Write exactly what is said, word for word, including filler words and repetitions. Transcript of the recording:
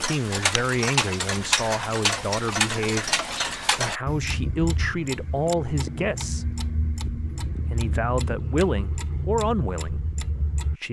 king was very angry when he saw how his daughter behaved and how she ill-treated all his guests, and he vowed that willing or unwilling,